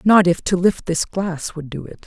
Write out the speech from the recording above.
Not if to lift this glass would do it.